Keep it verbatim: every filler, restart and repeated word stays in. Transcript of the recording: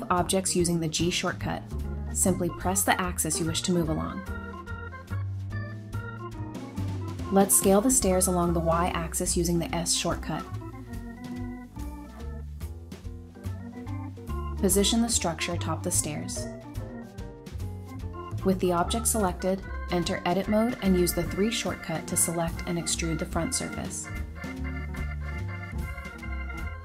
objects using the G shortcut. Simply press the axis you wish to move along. Let's scale the stairs along the Y axis using the S shortcut. Position the structure atop the stairs. With the object selected, enter Edit Mode and use the three shortcut to select and extrude the front surface.